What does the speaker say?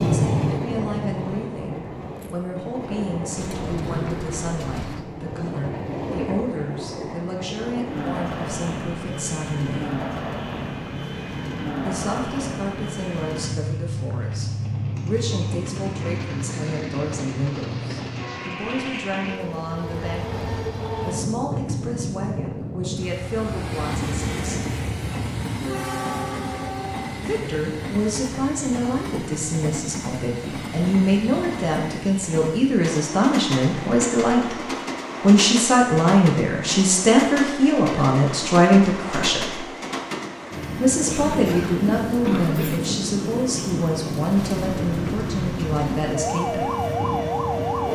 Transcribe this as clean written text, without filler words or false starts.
He said, "Keep me alive and breathing." When your whole being seemed to be one with the sunlight, the color, the odors, the luxuriant warmth of some perfect Saturn day. The softest carpets and rugs covered the floors. Rich and tasteful draperies hung at doors and windows. The boys were dragging along the bank a small express wagon, which they had filled with blossoms. Victor was surprised and delighted to see Mrs. Poppet, and he made no attempt to conceal either his astonishment or his delight. When she sat lying there, she stamped her heel upon it, striving to crush it. Mrs. Poppet did not know him if she supposed he was one to let an opportunity like that escape him.